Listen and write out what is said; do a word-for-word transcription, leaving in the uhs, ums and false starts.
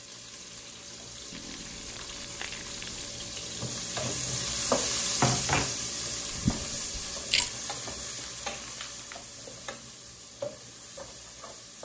(no speech)